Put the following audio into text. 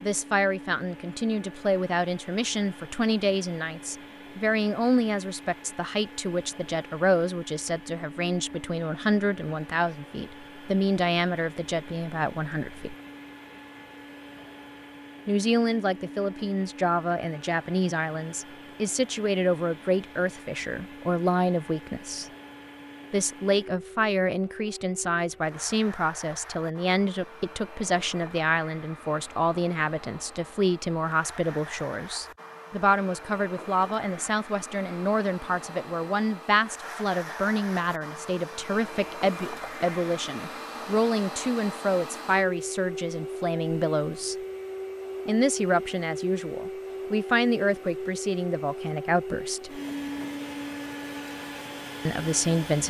This fiery fountain continued to play without intermission for 20 days and nights, varying only as respects the height to which the jet arose, which is said to have ranged between 100 and 1,000 feet, the mean diameter of the jet being about 100 feet. New Zealand, like the Philippines, Java, and the Japanese islands, is situated over a great earth fissure, or line of weakness. This lake of fire increased in size by the same process till in the end it took possession of the island and forced all the inhabitants to flee to more hospitable shores. The bottom was covered with lava, and the southwestern and northern parts of it were one vast flood of burning matter in a state of terrific ebullition, rolling to and fro its fiery surges and flaming billows. In this eruption, as usual, we find the earthquake preceding the volcanic outburst of the St. Vincent